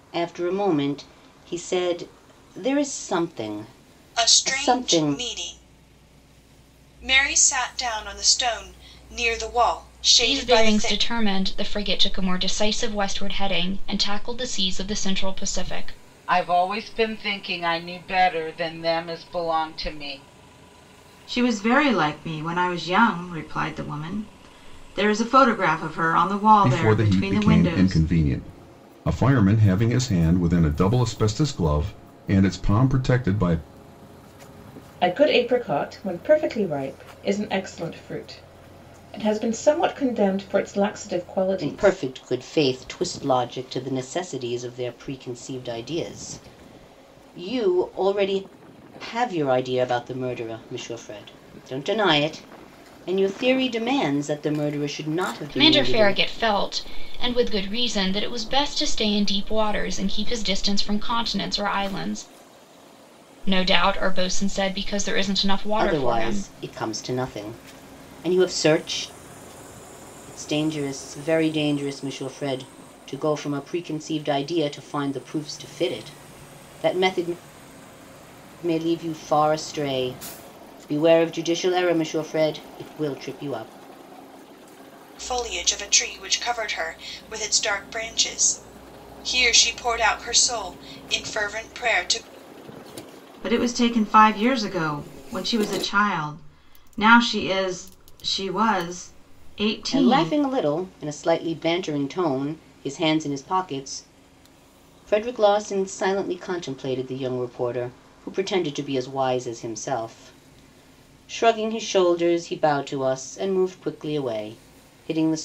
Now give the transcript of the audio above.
After a moment, he said, "There is something. A strange meeting." Mary sat down on the stone near the wall, shaded by the bearings determined, the frigate took a more decisive westward heading and tackled the seas of the Central Pacific. "I've always been thinking I knew better than them as belonged to me." "She was very like me when I was young," replied the woman. "There is a photograph of her on the wall there between the windows." Before the heat became inconvenient, a fireman having his hand within a double asbestos glove and its palm protected by A good apricot, when perfectly ripe, is an excellent fruit. It has been somewhat condemned for its laxative qualities. In perfect good faith, twist logic to the necessities of their preconceived ideas. You already have your idea about the murderer, Monsieur Fred. Don't deny it. And your theory demands that the murderer should not have been Commander Farragut felt, and with good reason, that it was best to stay in deep waters and keep his distance from continents or islands. No doubt, our bosun said, because there isn't enough water for him. Otherwise, it comes to nothing. And you have searched? It's dangerous, very dangerous, Monsieur Fred, to go from a preconceived idea to find the proofs to fit it. That method may leave you far astray. Beware of judicial error, Monsieur Fred. It will trip you up. Foliage of a tree which covered her with its dark branches. Here she poured out her soul in fervent prayer to... But it was taken 5 years ago, when she was a child. Now she was 18. And laughing a little, in a slightly bantering tone, his hands in his pockets, Frederick Larsen silently contemplated the young reporter, who pretended to be as wise as himself. Shrugging his shoulders, he bowed to us and moved quickly away, hitting the